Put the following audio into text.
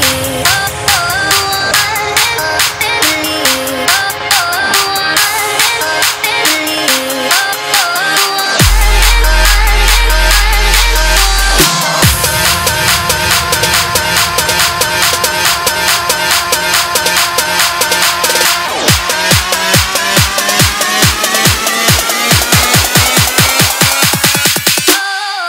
(no speech)